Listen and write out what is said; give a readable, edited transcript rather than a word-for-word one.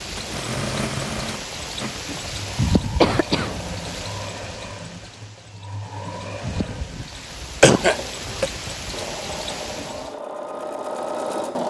(no speech)